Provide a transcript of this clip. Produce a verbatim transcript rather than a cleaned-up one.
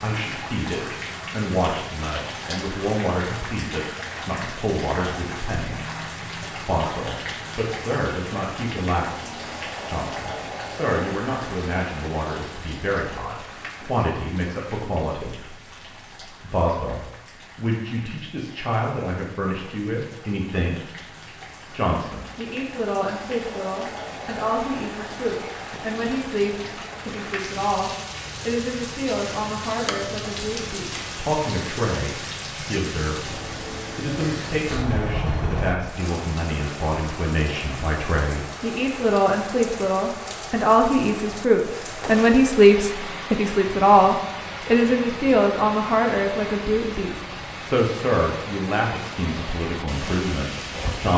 I seized it and washed the knife, and with warm water to season it, not with cold water as with the pen. Boswell. But, sir, does not heat relax? Johnson. Sir, you are not to imagine the water is to be very hot. Quantity makes up for quality. Boswell. Would you teach this child that I have furnished you with anything? Johnson. He eats little and sleeps little, and all he eats is fruit, and when he sleeps, if he sleeps at all, it is in the fields on the harbor that the Greeks eat. Talking of trade, he observed, it is a mistaken notion that a vast deal of money is brought into a nation by trade. He eats little and sleeps little, and all he eats is fruit, and when he sleeps, if he sleeps at all, it is in the fields on the hard earth like a brute beast. So, sir, you laugh at schemes of political improvement. John